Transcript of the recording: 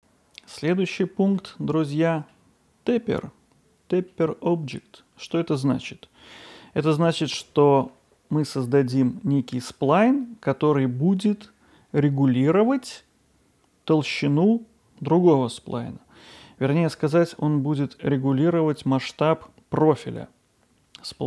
Следующий пункт, друзья, Tepper Object. Что это значит? Это значит, что мы создадим некий сплайн, который будет регулировать толщину другого сплайна. Вернее сказать, он будет регулировать масштаб профиля